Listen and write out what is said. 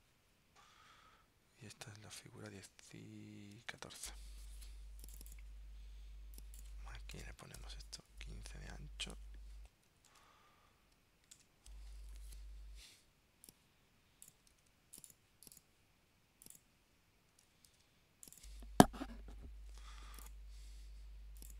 Y esta es la figura 14. Aquí le ponemos esto, 15 de ancho.